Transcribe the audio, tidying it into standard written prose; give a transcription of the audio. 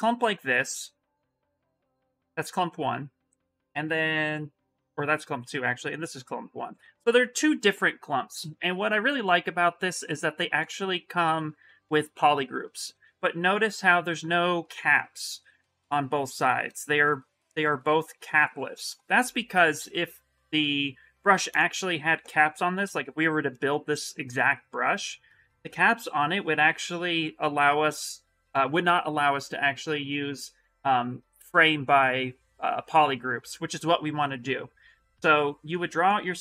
clump like this. That's clump 1. And then, or that's clump 2 actually, and this is clump 1. So they're 2 different clumps. And what I really like about this is that they actually come with polygroups. But notice how there's no caps on both sides. They are both capless. That's because if the brush actually had caps on this, like if we were to build this exact brush, the caps on it would actually allow us, would not allow us to actually use frame by polygroups, which is what we want to do. So you would draw out your